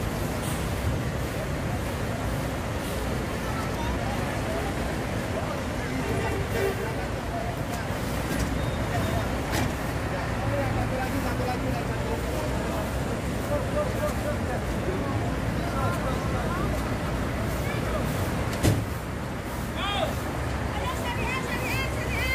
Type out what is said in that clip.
(no speech)